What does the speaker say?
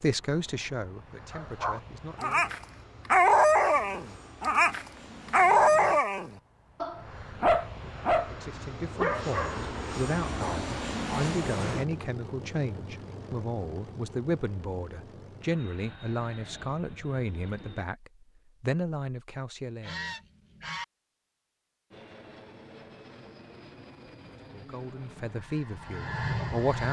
This goes to show that temperature is not... exists in different forms without undergoing any chemical change. Of all was the ribbon border, generally a line of scarlet geranium at the back, then a line of calceolaria, golden feather feverfew, or what